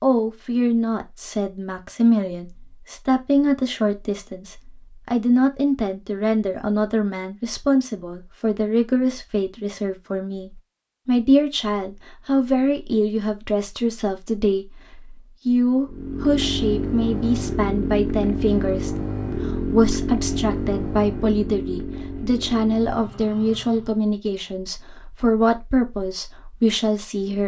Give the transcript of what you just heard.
"Oh, fear not," said Maximilian, stopping at a short distance. "I do not intend to render another man responsible for the rigorous fate reserved for me." "My dear child, how very ill you have dressed yourself to day, you whose shape may be spanned by 10 fingers." Was abstracted by Polidori, the channel of their mutual communications, for what purpose we shall see hereafter.